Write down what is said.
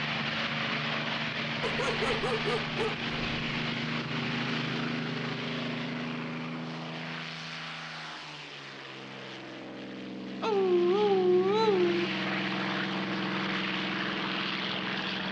(no speech)